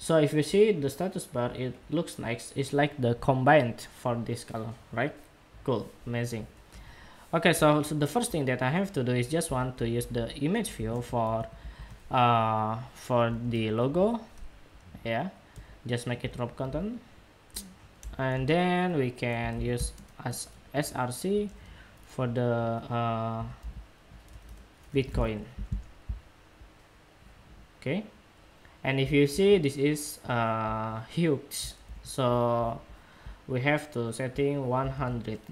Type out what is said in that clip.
So if you see the status bar, it looks nice. It's like the combined for this color, right? Cool, amazing. Okay, so the first thing that I have to do is just want to use the image view for the logo. Yeah, just make it drop content, and then we can use as SRC for the Bitcoin. Okay, and if you see, this is huge, so we have to setting 100.